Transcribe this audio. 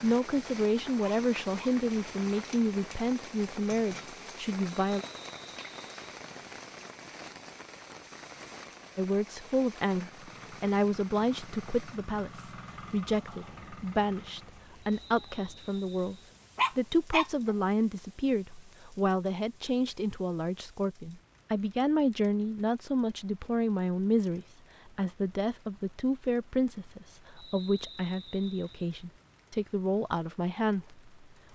No consideration whatever shall hinder me from making you repent of your temerity, should you violate my words full of anger, and I was obliged to quit the palace, rejected, banished, an outcast from the world. The 2 parts of the lion disappeared, while the head changed into a large scorpion. I began my journey not so much deploring my own miseries, as the death of the 2 fair princesses of which I have been the occasion. Take the roll out of my hand.